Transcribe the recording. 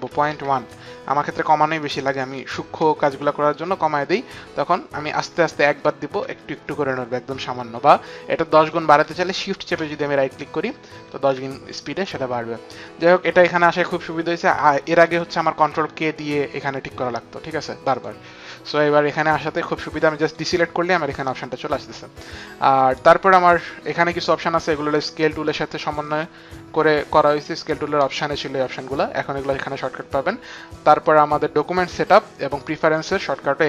0.1 আমার ক্ষেত্রে কমানোই বেশি লাগে, আমি সূক্ষ্ম কাজগুলো করার জন্য কমায় দিই। তখন আমি আস্তে আস্তে একবার দিব, একটু একটু করে নড়বে একদম সামান্য। বা এটা 10 গুণ বাড়াতে চাইলে শিফট চেপে যদি আমি রাইট ক্লিক করি তো 10 গুণ স্পিডে সেটা বাড়বে। যাই হোক, এটা এখানে আসে খুব সুবিধা হয়েছে। এর আগে হচ্ছে আমার কন্ট্রোল কে দিয়ে এখানে ঠিক করা লাগতো, ঠিক আছে, বারবার। সো এবার এখানে আসাতে খুব সুবিধা, আমি জাস্ট ডিসিলেক্ট করলে আমার এখানে অপশনটা চলে আসতেছে। আর তারপর আমার এখানে কিছু অপশন আছে, এগুলো স্কেল টুলের সাথে সমন্বয় করে করা হয়েছে। স্কেল টুলের অপশানে ছিল এই অপশনগুলো, এখন এগুলো এখানে শর্টকাট পাবেন। তারপর আমাদের ডকুমেন্ট সেটআপ এবং প্রিফারেন্সের শর্টকাটও